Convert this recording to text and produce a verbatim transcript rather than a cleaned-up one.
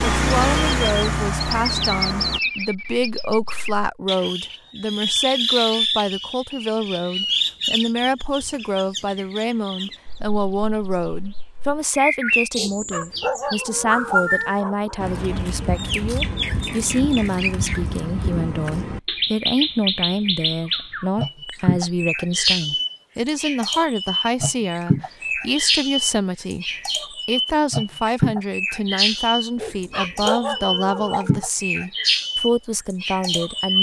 Tuolumne Grove was passed on the Big Oak Flat Road, the Merced Grove by the Coulterville Road, and the Mariposa Grove by the Raymond and Wawona Road. From a self-interested motive, Mister Sanford, that I might have a deep respect for you. You see, in a manner of speaking, he went on, there ain't no time there, not as we reckon's time. It is in the heart of the High Sierra, east of Yosemite, eight thousand five hundred to nine thousand feet above the level of the sea. Both was confounded and